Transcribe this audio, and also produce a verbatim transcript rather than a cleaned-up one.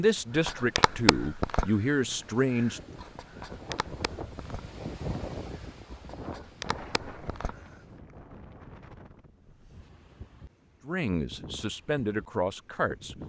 This district too, you hear strange... strings suspended across carts.